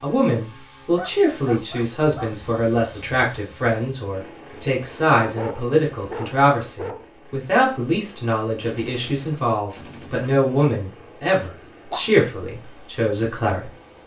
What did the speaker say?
A woman will cheerfully choose husbands for her less attractive friends, or take sides in a political controversy without the least knowledge of the issues involved, but no woman ever cheerfully chose a cleric.